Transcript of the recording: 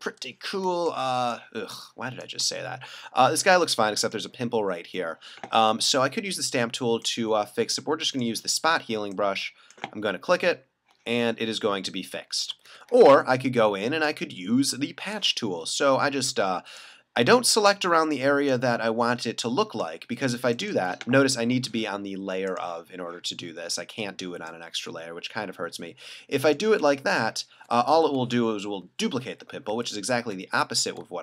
pretty cool. Why did I just say that? This guy looks fine, except there's a pimple right here. So I could use the stamp tool to fix it. We're just going to use the spot healing brush. I'm going to click it, and it is going to be fixed. Or I could go in and I could use the patch tool. So I just I don't select around the area that I want it to look like, because if I do that, notice I need to be on the layer of in order to do this. I can't do it on an extra layer, which kind of hurts me. If I do it like that, all it will do is it will duplicate the pimple, which is exactly the opposite of what